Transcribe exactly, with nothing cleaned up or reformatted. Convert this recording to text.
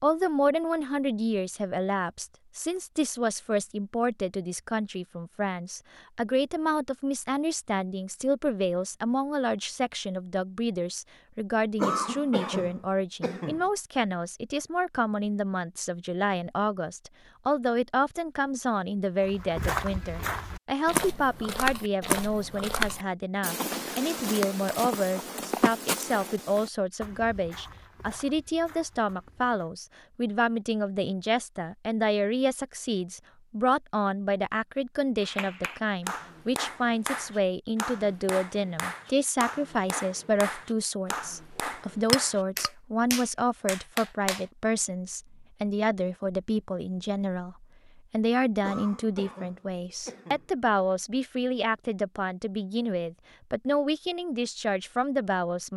Although more than one hundred years have elapsed since this was first imported to this country from France, a great amount of misunderstanding still prevails among a large section of dog breeders regarding its true nature and origin. In most kennels, it is more common in the months of July and August, although it often comes on in the very dead of winter. A healthy puppy hardly ever knows when it has had enough, and it will, moreover, stuff itself with all sorts of garbage. Acidity of the stomach follows, with vomiting of the ingesta, and diarrhea succeeds, brought on by the acrid condition of the chyme, which finds its way into the duodenum. These sacrifices were of two sorts. Of those sorts, one was offered for private persons, and the other for the people in general, and they are done in two different ways. Let the bowels be freely acted upon to begin with, but no weakening discharge from the bowels